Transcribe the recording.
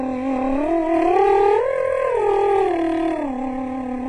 (no speech)